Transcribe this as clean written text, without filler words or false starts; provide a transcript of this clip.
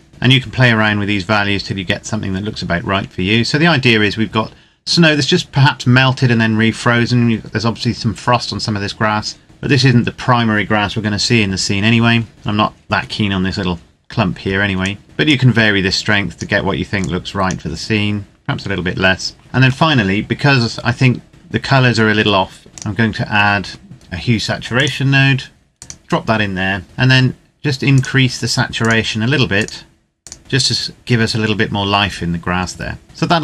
and you can play around with these values till you get something that looks about right for you. So the idea is we've got snow that's just perhaps melted and then refrozen. There's obviously some frost on some of this grass, but this isn't the primary grass we're going to see in the scene anyway. I'm not that keen on this little clump here anyway, but you can vary this strength to get what you think looks right for the scene, perhaps a little bit less. And then finally, because I think the colors are a little off, I'm going to add a hue saturation node, drop that in there, and then just increase the saturation a little bit, just to give us a little bit more life in the grass there. So that